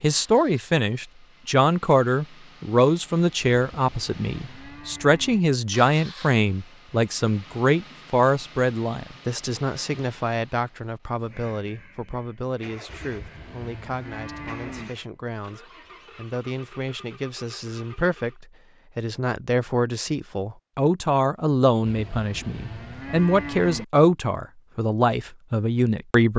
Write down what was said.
His story finished, John Carter rose from the chair opposite me, stretching his giant frame like some great forest-bred lion. This does not signify a doctrine of probability, for probability is truth, only cognized on insufficient grounds, and though the information it gives us is imperfect, it is not therefore deceitful. Otar alone may punish me, and what cares Otar for the life of a eunuch?